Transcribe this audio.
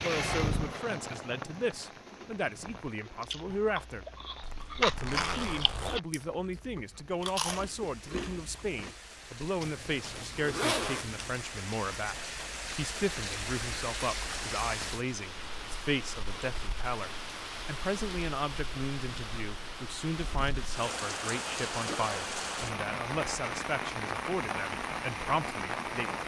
Loyal service with friends has led to this, and that is equally impossible hereafter. What to live clean, I believe the only thing is to go and offer my sword to the King of Spain. A blow in the face could scarcely have taken the Frenchman more aback. He stiffened and drew himself up, his eyes blazing, his face of a deathly pallor. And presently an object loomed into view, which soon defined itself for a great ship on fire, and that, unless satisfaction was afforded them, and promptly, they